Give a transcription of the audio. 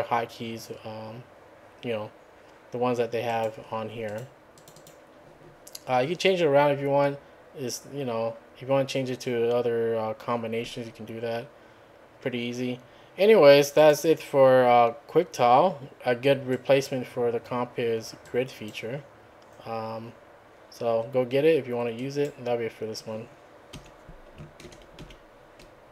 hotkeys, you know, the ones that they have on here. You can change it around if you want. Is, you know, if you want to change it to other combinations, you can do that. Pretty easy. Anyways, that's it for QuickTile. A good replacement for the Compiz grid feature. So go get it if you want to use it. That'll be it for this one.